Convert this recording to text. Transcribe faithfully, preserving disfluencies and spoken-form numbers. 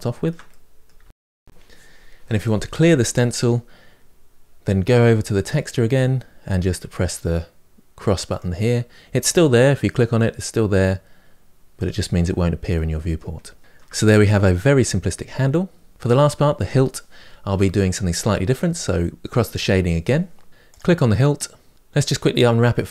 off with. And if you want to clear the stencil, then go over to the texture again and just press the cross button here. It's still there. If you click on it, it's still there, but it just means it won't appear in your viewport. So there we have a very simplistic handle. For the last part, the hilt, I'll be doing something slightly different. So across the shading again, click on the hilt. Let's just quickly unwrap it